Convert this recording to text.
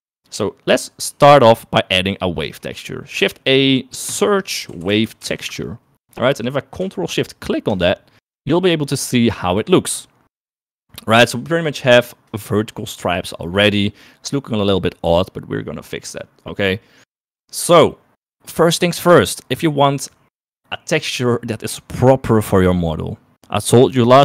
So let's start off by adding a wave texture. Shift A, search wave texture. All right, and if I Control Shift click on that, you'll be able to see how it looks. Right, so we pretty much have vertical stripes already. It's looking a little bit odd, but we're gonna fix that, okay? So, first things first, if you want a texture that is proper for your model, I told you last